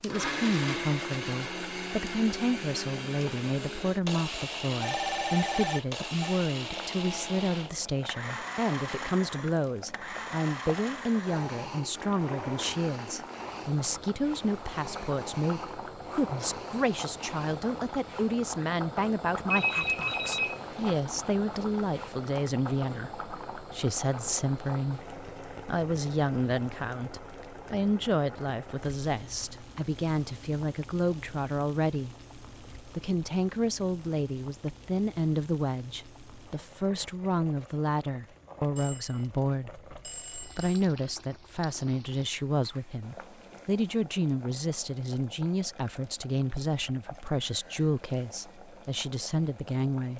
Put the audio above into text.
It was clean and comfortable, but the cantankerous old lady made the porter mop the floor, and fidgeted and worried till we slid out of the station. And if it comes to blows, I'm bigger and younger and stronger than she is. No mosquitoes, no passports, no... Goodness gracious, child, don't let that odious man bang about my hat-box. Yes, they were delightful days in Vienna, she said, simpering. I was young then, Count. I enjoyed life with a zest. I began to feel like a globetrotter already. The cantankerous old lady was the thin end of the wedge, the first rung of the ladder, or rugs on board. But I noticed that, fascinated as she was with him, Lady Georgina resisted his ingenious efforts to gain possession of her precious jewel case as she descended the gangway.